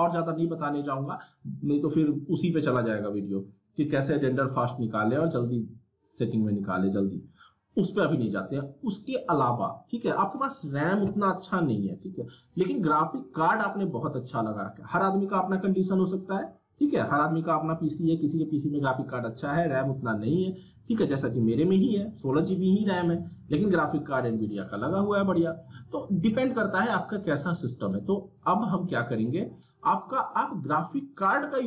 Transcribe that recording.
और ज़्यादा नहीं बताने जाऊँगा, नहीं तो फिर उसी पे चला जाएगा वीडियो कि कैसे अटेंडर फास्ट निकाले और जल्दी सेटिंग में निकाले जल्दी, उस पर अभी नहीं जाते हैं। उसके अलावा ठीक है, आपके पास रैम उतना अच्छा नहीं है, ठीक है, लेकिन ग्राफिक कार्ड आपने बहुत अच्छा लगा रखा है। हर आदमी का अपना कंडीशन हो सकता है, ठीक है, हर आदमी का अपना पीसी है, किसी के पीसी में ग्राफिक कार्ड अच्छा है, रैम उतना नहीं है, ठीक है, जैसा कि मेरे में ही है 16 GB ही रैम है, लेकिन ग्राफिक कार्ड एनवीडिया का लगा हुआ है बढ़िया। तो डिपेंड करता है आपका कैसा सिस्टम है। तो अब हम क्या करेंगे, आप ग्राफिक कार्ड का